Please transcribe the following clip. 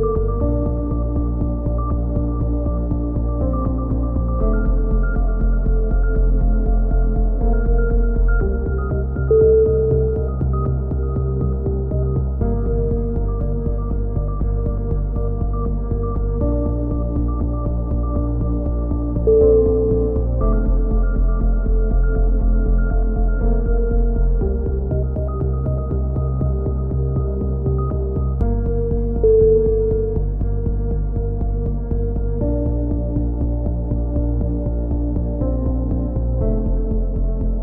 (no speech)